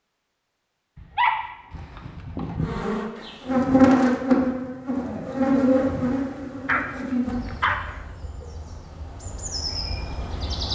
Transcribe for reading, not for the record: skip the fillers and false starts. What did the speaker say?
(no speech)